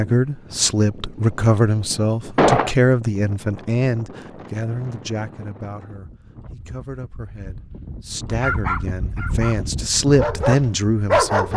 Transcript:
Haggard slipped, recovered himself, took care of the infant, and, gathering the jacket about her, he covered up her head, staggered again, advanced, slipped, then drew himself